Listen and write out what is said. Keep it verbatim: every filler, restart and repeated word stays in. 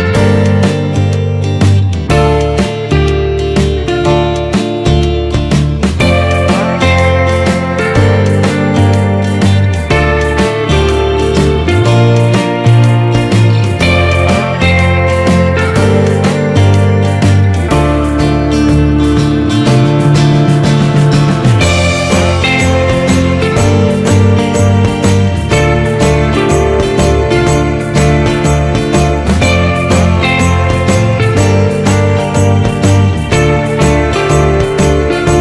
(no speech)